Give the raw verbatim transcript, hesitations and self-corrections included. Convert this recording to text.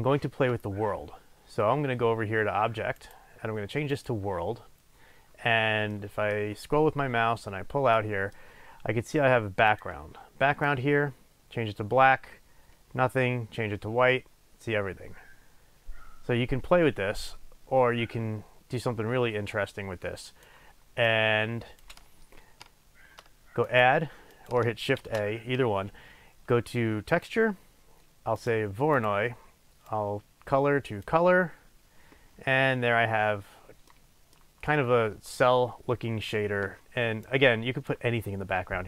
I'm going to play with the world. So I'm going to go over here to Object, and I'm going to change this to World. And if I scroll with my mouse and I pull out here, I can see I have a background. Background here, change it to black, nothing, change it to white, see everything. So you can play with this, or you can do something really interesting with this. And go Add, or hit Shift A, either one. Go to Texture, I'll say Voronoi, I'll color to color, and there I have kind of a cell looking shader. And again, you can put anything in the background.